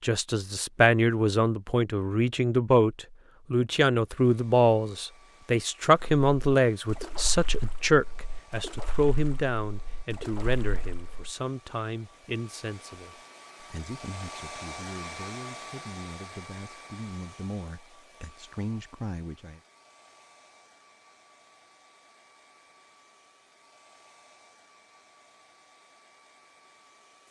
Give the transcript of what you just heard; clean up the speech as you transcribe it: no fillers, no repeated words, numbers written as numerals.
Just as the Spaniard was on the point of reaching the boat, Luciano threw the balls. They struck him on the legs with such a jerk as to throw him down and to render him for some time insensible. As if in answer to his words, there rose suddenly out of the vast gloom of the moor that strange cry which I...